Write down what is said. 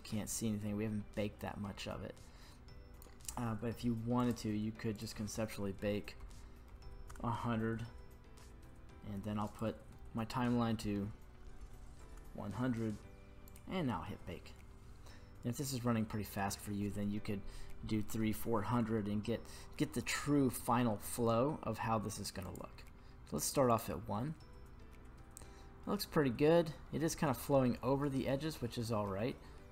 can't see anything. We haven't baked that much of it. But if you wanted to, you could just conceptually bake 100, and then I'll put my timeline to 100, and now hit bake. And if this is running pretty fast for you, then you could do 300-400 and get the true final flow of how this is going to look. So let's start off at 1. It looks pretty good. It is kind of flowing over the edges, which is alright.